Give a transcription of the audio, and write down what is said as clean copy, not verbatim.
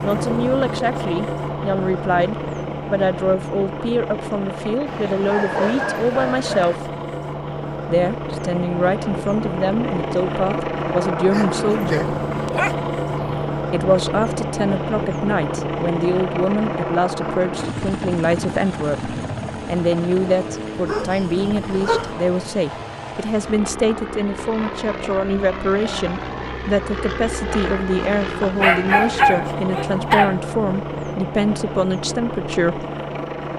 Not a mule exactly, Jan replied, but I drove old Pier up from the field with a load of wheat all by myself. There, standing right in front of them on the towpath, was a German soldier. It was after 10 o'clock at night when the old woman at last approached the twinkling lights of Antwerp, and they knew that, for the time being at least, they were safe. It has been stated in the former chapter on evaporation that the capacity of the air for holding moisture in a transparent form depends upon its temperature.